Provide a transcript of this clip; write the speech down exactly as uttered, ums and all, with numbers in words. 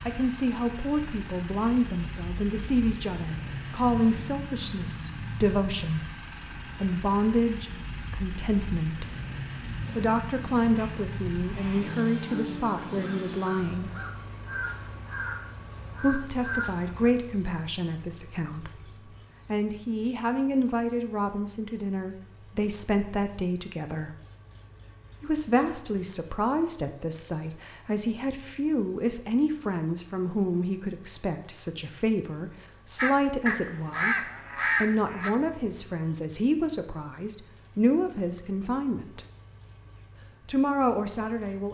I can see how poor people blind themselves and deceive each other, calling selfishness devotion, and bondage contentment. The doctor climbed up with me, and we hurried to the spot where he was lying. Booth testified great compassion at this account, and he, having invited Robinson to dinner, they spent that day together. He was vastly surprised at this sight, as he had few, if any, friends from whom he could expect such a favor, slight as it was, and not one of his friends, as he was apprised, knew of his confinement. Tomorrow or Saturday will